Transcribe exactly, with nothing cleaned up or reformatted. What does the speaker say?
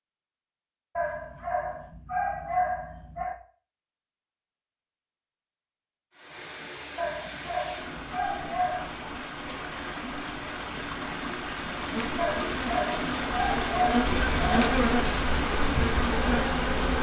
(no speech)